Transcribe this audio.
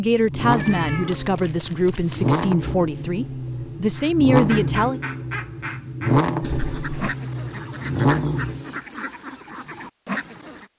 Gator Tasman, who discovered this group in 1643, the same year the Italian...